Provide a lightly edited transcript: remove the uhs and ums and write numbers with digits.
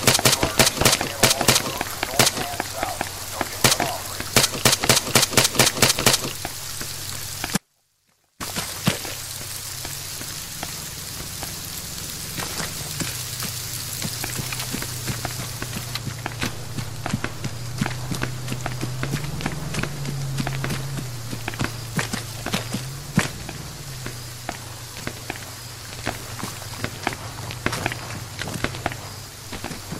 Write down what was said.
(no speech)